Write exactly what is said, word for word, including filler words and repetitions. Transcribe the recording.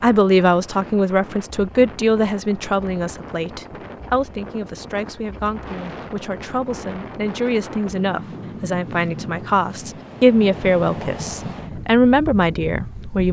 I believe I was talking with reference to a good deal that has been troubling us of late. I was thinking of the strikes we have gone through, which are troublesome and injurious things enough, as I am finding to my cost. Give me a farewell kiss. And remember, my dear,